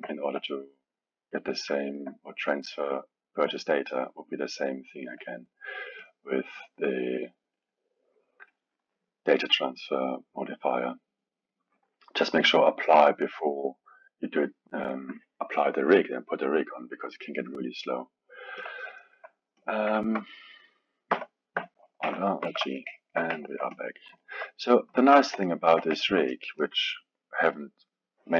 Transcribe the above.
in order to get the same or transfer purchase data will be the same thing again with the data transfer modifier. Just make sure apply before you do it, apply the rig and put the rig on, because it can get really slow. And we are back. So the nice thing about this rig, which I haven't